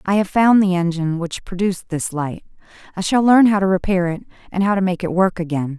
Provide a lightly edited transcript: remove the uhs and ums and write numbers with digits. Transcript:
I have found the engine which produced this light. I shall learn how to repair it and how to make it work again.